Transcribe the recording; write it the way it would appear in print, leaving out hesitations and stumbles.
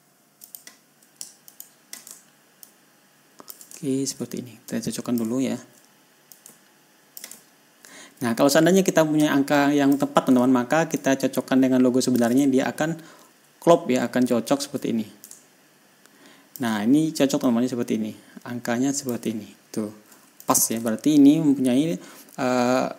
Oke, seperti ini. Kita cocokkan dulu ya. Nah, kalau seandainya kita punya angka yang tepat teman-teman, maka kita cocokkan dengan logo sebenarnya, dia akan klop ya, akan cocok seperti ini. Nah, ini cocok teman-teman seperti ini. Angkanya seperti ini. Tuh, pas ya. Berarti ini mempunyai